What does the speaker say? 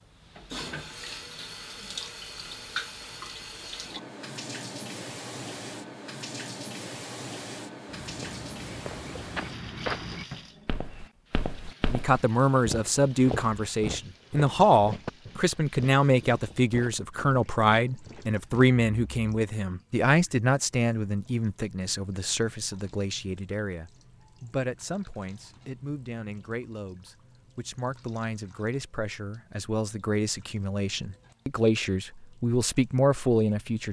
He caught the murmurs of subdued conversation. In the hall, Crispin could now make out the figures of Colonel Pride and of 3 men who came with him. The ice did not stand with an even thickness over the surface of the glaciated area, but at some points it moved down in great lobes, which marked the lines of greatest pressure as well as the greatest accumulation. Glaciers, we will speak more fully in a future